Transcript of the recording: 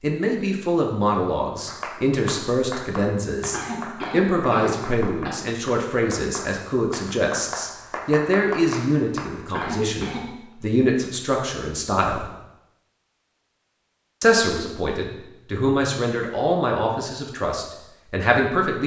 It may be full of monologues, interspersed cadenzas, improvised preludes, and short phrases, as Kulik suggests, yet there is unity in the composition, the units of structure and style. Assessor was appointed, to whom I surrendered all my offices of trust, and having perfect